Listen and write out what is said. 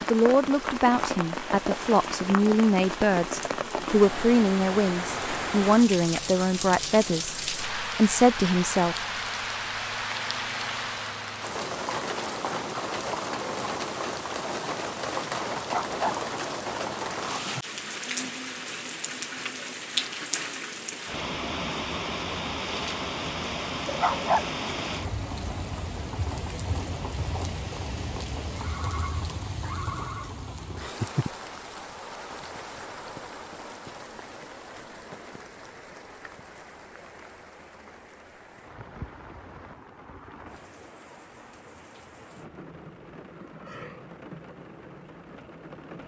The Lord looked about him at the flocks of newly made birds, who were preening their wings and wondering at their own bright feathers, and said to himself,